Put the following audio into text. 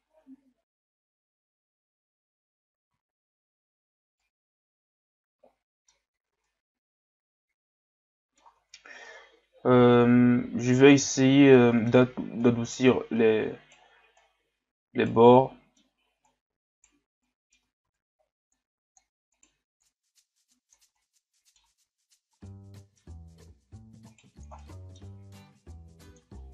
Je vais essayer d'adoucir les bords.